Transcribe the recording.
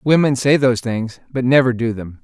Women say those things, but never do them.